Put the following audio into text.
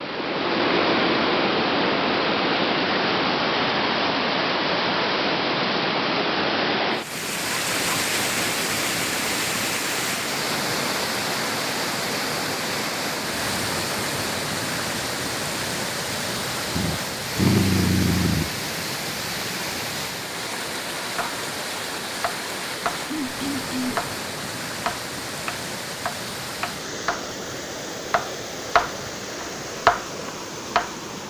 (no speech)